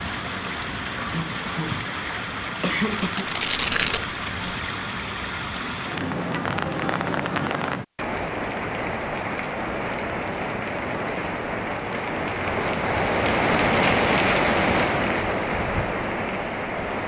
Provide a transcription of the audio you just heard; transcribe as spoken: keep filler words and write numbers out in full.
(no speech)